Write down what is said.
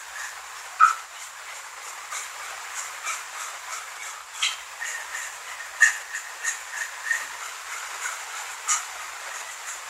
(no speech)